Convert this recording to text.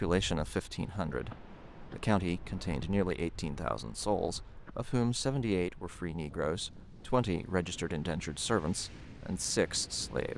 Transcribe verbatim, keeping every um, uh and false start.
population of fifteen hundred. The county contained nearly eighteen thousand souls, of whom seventy-eight were free Negroes, twenty registered indentured servants, and six slaves.